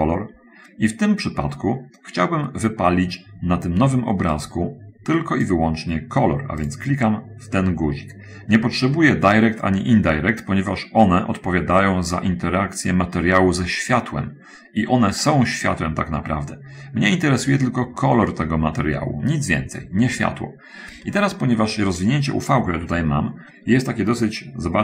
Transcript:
kolor i w tym przypadku chciałbym wypalić na tym nowym obrazku tylko i wyłącznie kolor, a więc klikam w ten guzik. Nie potrzebuję direct ani indirect, ponieważ one odpowiadają za interakcję materiału ze światłem i one są światłem tak naprawdę. Mnie interesuje tylko kolor tego materiału, nic więcej, nie światło. I teraz, ponieważ rozwinięcie UV, które tutaj mam, jest takie dosyć, zobaczcie,